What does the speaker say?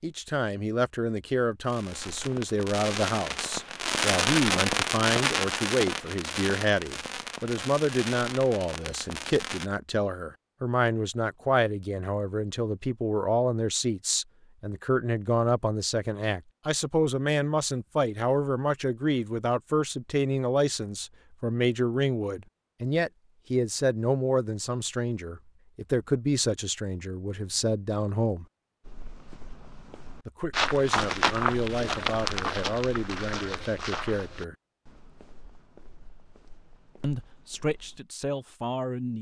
Each time he left her in the care of Thomas as soon as they were out of the house, while he went to find or to wait for his dear Hattie. But his mother did not know all this, and Kit did not tell her. Her mind was not quiet again, however, until the people were all in their seats, and the curtain had gone up on the second act. I suppose a man mustn't fight, however much agreed, without first obtaining a license from Major Ringwood. And yet he had said no more than some stranger, if there could be such a stranger, would have said down home. The quick poison of the unreal life about her had already begun to affect her character. And stretched itself far and near.